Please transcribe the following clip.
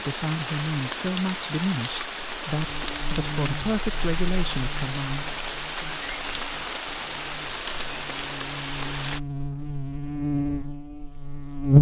we found her means so much diminished that, but for the perfect regulation of her mind,